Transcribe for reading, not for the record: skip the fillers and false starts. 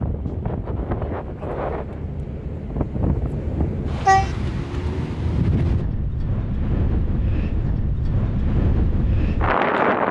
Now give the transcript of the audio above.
(no speech)